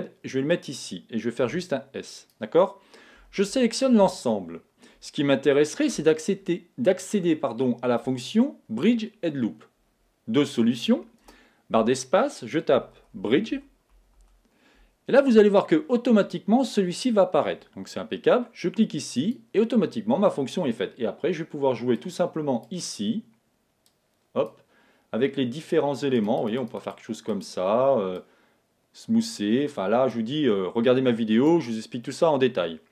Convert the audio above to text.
je vais le mettre ici et je vais faire juste un S. D'accord? Je sélectionne l'ensemble. Ce qui m'intéresserait, c'est d'accéder à la fonction bridge head loop. Deux solutions. Barre d'espace, je tape bridge. Et là, vous allez voir que automatiquement, celui-ci va apparaître. Donc c'est impeccable. Je clique ici et automatiquement, ma fonction est faite. Et après, je vais pouvoir jouer tout simplement ici. Hop. Avec les différents éléments. Vous voyez, on peut faire quelque chose comme ça. Smoother. Enfin là, je vous dis, regardez ma vidéo, je vous explique tout ça en détail.